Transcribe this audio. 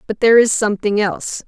But there is something else.